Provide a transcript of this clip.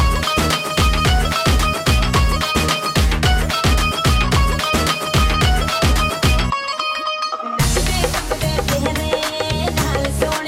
(no speech)